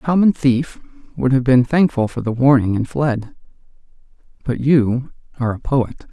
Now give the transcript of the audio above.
Common thief would have been thankful for the warning and fled. But you are a poet.